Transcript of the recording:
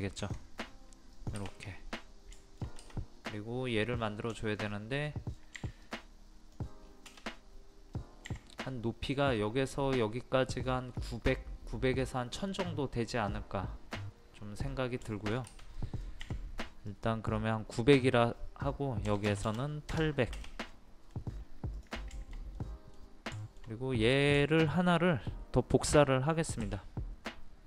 되겠죠. 이렇게. 그리고 얘를 만들어 줘야 되는데 한 높이가 여기서 여기까지가 한 900에서 한 1000 정도 되지 않을까 좀 생각이 들고요. 일단 그러면 한 900이라 하고 여기에서는 800. 그리고 얘를 하나를 더 복사를 하겠습니다.